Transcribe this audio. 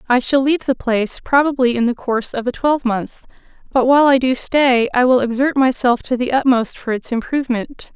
I shall leave the place probably in the course of a 12-month, but while I do stay, I will exert myself to the utmost for its improvement.